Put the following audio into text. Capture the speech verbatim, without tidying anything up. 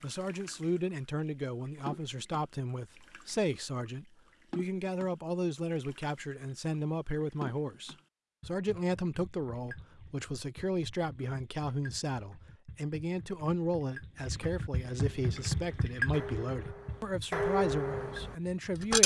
The sergeant saluted and turned to go when the officer stopped him with, "Say, Sergeant, you can gather up all those letters we captured and send them up here with my horse." Sergeant Latham took the roll, which was securely strapped behind Calhoun's saddle, and began to unroll it as carefully as if he suspected it might be loaded. A roar of surprise arose, and then Trevue